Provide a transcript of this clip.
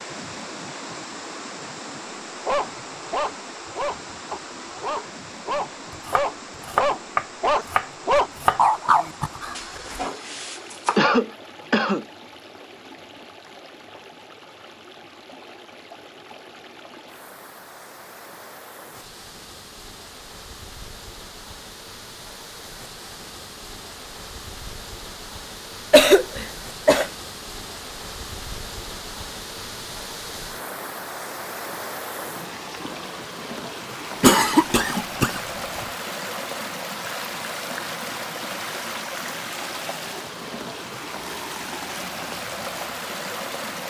(no speech)